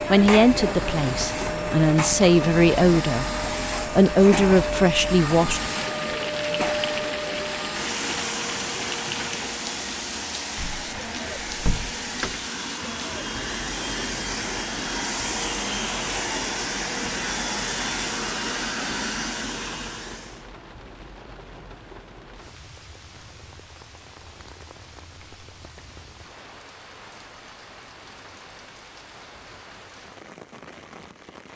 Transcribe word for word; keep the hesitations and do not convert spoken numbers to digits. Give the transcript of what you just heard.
When he entered the place, an unsavoury odour, an odour of freshly washed